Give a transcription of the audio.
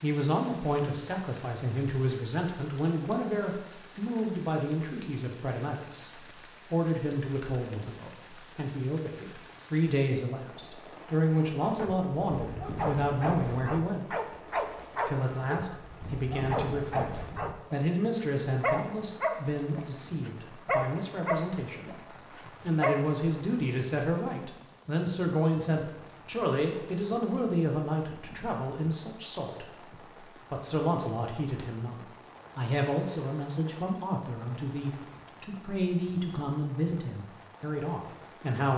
He was on the point of sacrificing him to his resentment when Guinevere, moved by the entreaties of Bratomitis, ordered him to withhold the bow, and he obeyed. 3 days elapsed, during which Launcelot wandered without knowing where he went, till at last he began to reflect that his mistress had doubtless been deceived by misrepresentation, and that it was his duty to set her right. Then Sir Gawain said, "Surely it is unworthy of a knight to travel in such sort." But Sir Launcelot heeded him not. "I have also a message from Arthur unto thee, to pray thee to come and visit him," hurried off, and how